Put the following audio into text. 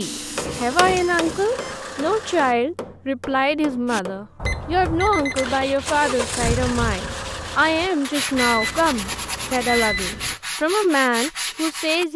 Have I an uncle? No, child, replied his mother. You have no uncle by your father's side or mine. I am just now come, said Aladdin, from a man who says